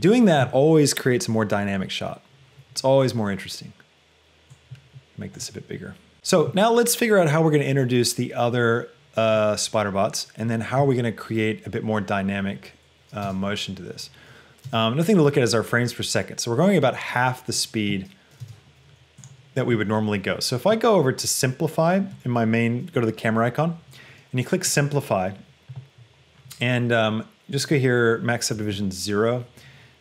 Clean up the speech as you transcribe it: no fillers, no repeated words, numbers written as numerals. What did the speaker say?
Doing that always creates a more dynamic shot. It's always more interesting. Make this a bit bigger. So now let's figure out how we're going to introduce the other spider bots, and then how are we going to create a bit more dynamic motion to this. Another thing to look at is our frames per second. So we're going about half the speed that we would normally go. So if I go over to simplify in my main, go to the camera icon, and you click simplify, and just go here, max subdivision 0.